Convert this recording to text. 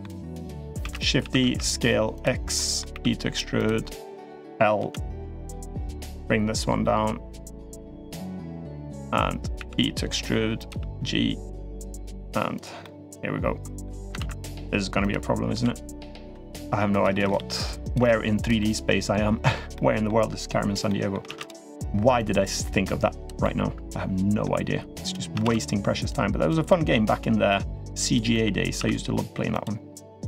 Shift D, scale X, E to extrude, L, bring this one down, and E to extrude, G, and here we go. This is going to be a problem, isn't it? I have no idea where in 3D space I am. Where in the world is Carmen Sandiego? Why did I think of that right now? I have no idea. It's just wasting precious time. But that was a fun game back in the CGA days. I used to love playing that one.